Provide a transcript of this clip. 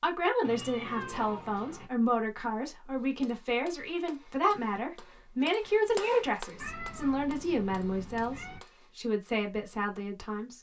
Our grandmothers didn't have telephones, or motor cars, or weekend affairs, or even, for that matter, manicures and hairdressers. And learned as you, mesdemoiselles, she would say a bit sadly at times.